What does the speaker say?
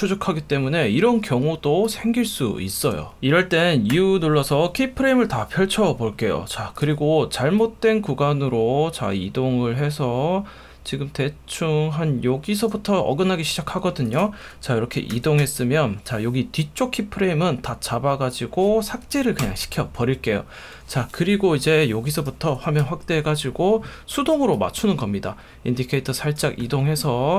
추적하기 때문에 이런 경우도 생길 수 있어요. 이럴 땐 U 눌러서 키프레임을 다 펼쳐 볼게요. 자, 그리고 잘못된 구간으로 자 이동을 해서 지금 대충 한 여기서부터 어긋나기 시작하거든요. 자, 이렇게 이동했으면 자 여기 뒤쪽 키프레임은 다 잡아가지고 삭제를 그냥 시켜 버릴게요. 자, 그리고 이제 여기서부터 화면 확대해 가지고 수동으로 맞추는 겁니다. 인디케이터 살짝 이동해서